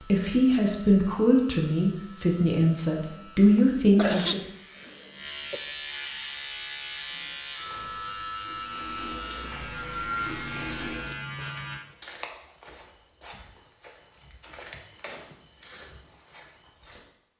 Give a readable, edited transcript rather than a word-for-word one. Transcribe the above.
"If he has been cruel to me," Sydney answered, "do you think I should..."